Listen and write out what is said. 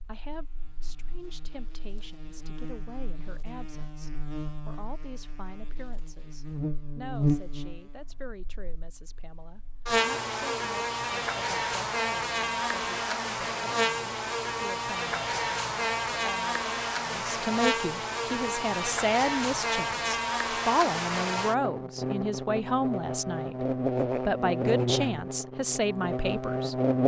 I have strange temptations to get away in her absence, for all these fine appearances." "No," said she, "that's very true, Mrs. Pamela. Not so much as for that declaration every friend of mine, who had come out with him for all my lifetimes to make you. He has had a sad mischance—fallen among rogues in his way home last night, but by good chance has saved my papers.